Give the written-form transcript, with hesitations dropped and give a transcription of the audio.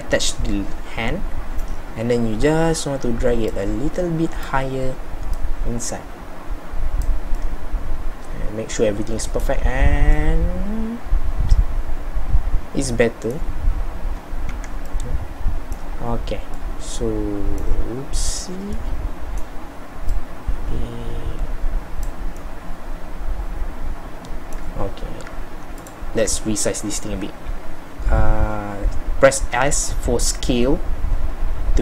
attach the hand, and then you just want to drag it a little bit higher inside, and make sure everything is perfect, and it's better. Okay, so oopsie. Okay, let's resize this thing a bit. Press S for scale